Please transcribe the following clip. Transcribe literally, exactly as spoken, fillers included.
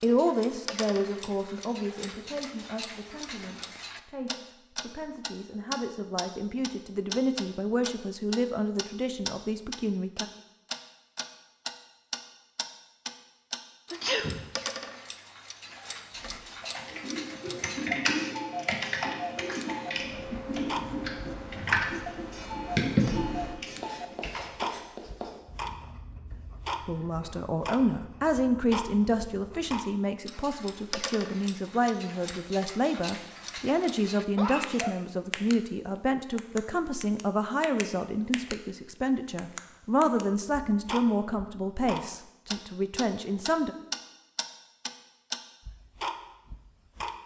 In all this there is of course an obvious implication as to the temperaments, tastes, propensities, and habits of life imputed to the divinity by worshippers who live under the tradition of these pecuniary customs. Master or owner. As increased industrial efficiency makes it possible to procure the means of livelihood with less labour, the energies of the industrious members of the community are bent to the compassing of a higher result in conspicuous expenditure, rather than slackened to a more comfortable pace, to, to retrench in some